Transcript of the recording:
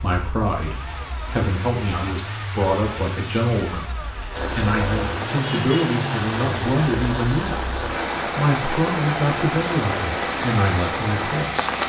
my pride. Heaven help me, I was brought up like a gentlewoman, and I had sensibilities that were not blended even yet. My pride got the better of me, and I left my place.